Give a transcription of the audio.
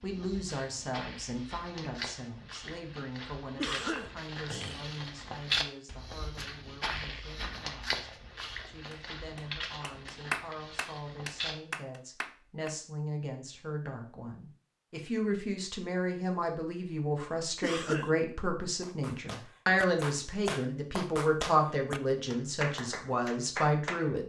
We lose ourselves and find ourselves laboring for one of the kindest, finest ideas, the harbor where we had been lost. She lifted them in her arms, and Carl saw their sunny heads nestling against her dark one. If you refuse to marry him, I believe you will frustrate a great purpose of nature. Ireland was pagan. The people were taught their religion, such as it was, by druids.